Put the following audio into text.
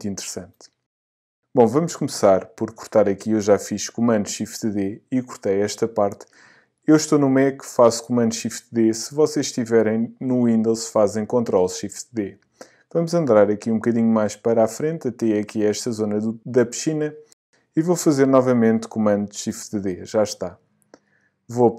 de interessante. Bom, vamos começar por cortar aqui. Eu já fiz comando Shift D e cortei esta parte. Eu estou no Mac, faço comando Shift D. Se vocês estiverem no Windows, fazem Ctrl Shift D. Vamos andar aqui um bocadinho mais para a frente, até aqui esta zona da piscina. E vou fazer novamente comando Shift D. Já está. Vou